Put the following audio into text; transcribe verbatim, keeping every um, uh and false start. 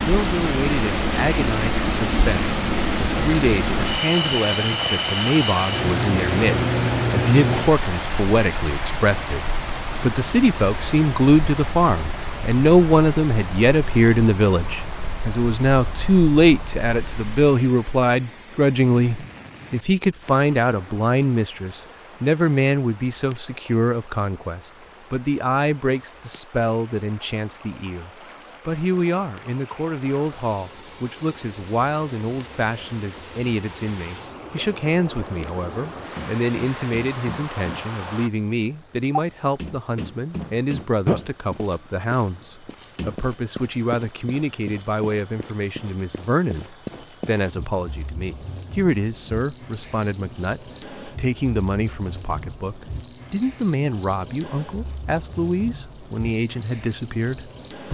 Millville waited in agonized suspense for three days for tangible evidence that the nabobs was in their midst, as Nib Corkins poetically expressed it. But the city folk seemed glued to the farm, and no one of them had yet appeared in the village. As it was now too late to add it to the bill, he replied, grudgingly, if he could find out a blind mistress, never man would be so secure of conquest. But the eye breaks the spell that enchants the ear. But here we are, in the court of the old hall, which looks as wild and old-fashioned as any of its inmates. He shook hands with me, however, and then intimated his intention of leaving me that he might help the huntsman and his brothers to couple up the hounds, a purpose which he rather communicated by way of information to Miss Vernon than as apology to me. Here it is, sir, responded McNutt, taking the money from his pocketbook. Didn't the man rob you, uncle? Asked Louise, when the agent had disappeared.